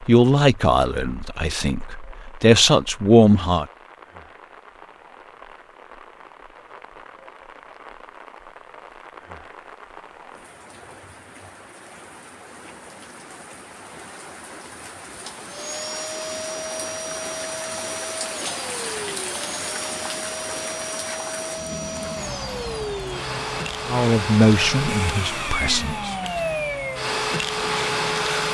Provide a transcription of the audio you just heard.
You'll like Ireland, I think. They're such warm hearts. Of motion in his presence.